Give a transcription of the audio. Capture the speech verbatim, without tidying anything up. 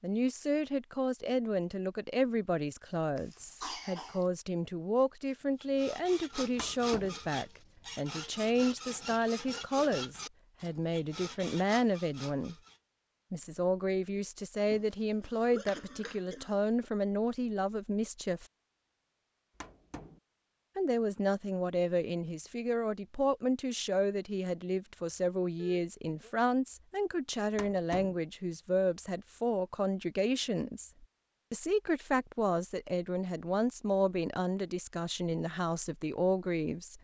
The new suit had caused Edwin to look at everybody's clothes, had caused him to walk differently and to put his shoulders back, and to change the style of his collars, had made a different man of Edwin. Missus Orgreave used to say that he employed that particular tone from a naughty love of mischief. And there was nothing whatever in his figure or deportment to show that he had lived for several years in France and could chatter in a language whose verbs had four conjugations. The secret fact was that Edwin had once more been under discussion in the house of the Orgreaves,